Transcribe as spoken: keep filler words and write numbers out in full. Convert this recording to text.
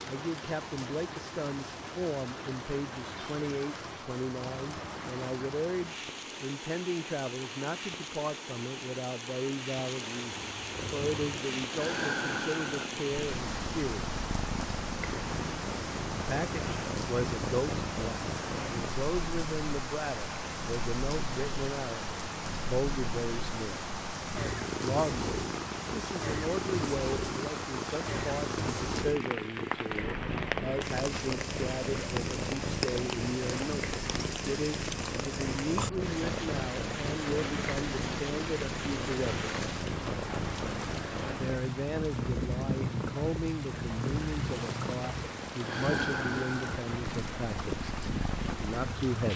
I give Captain Blake a Stun's form in pages twenty-eight to twenty-nine, and I would urge intending travelers not to depart from it without very valid reasons, for it is the result of considerable care and experience. The package was a ghost black. Enclosed within the bladder was a note written in Arabic, folded very small. Log book. This is an orderly way of collecting such parts of the surveying material as has been scattered over each day in your notebook. It is to be neatly written out and will become the standard of future records. Their advantage would lie in combing the convenience of a cart with much of the independence of pack horses. Not too heavy.